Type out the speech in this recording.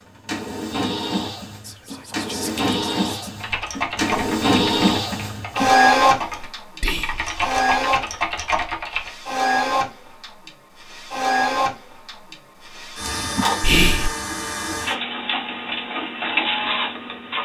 (no speech)